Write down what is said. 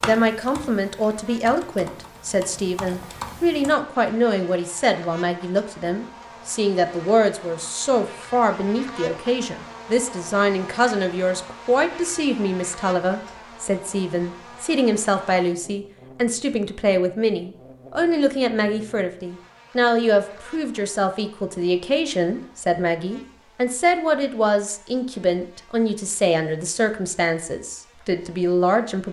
"Then my compliment ought to be eloquent," said Stephen, really not quite knowing what he said while Maggie looked at him, seeing that the words were so far beneath the occasion. "This designing cousin of yours quite deceived me, Miss Tulliver," said Stephen, seating himself by Lucy, and stooping to play with Minnie, only looking at Maggie furtively. "Now you have proved yourself equal to the occasion," said Maggie, "and said what it was incumbent on you to say under the circumstances. To be large and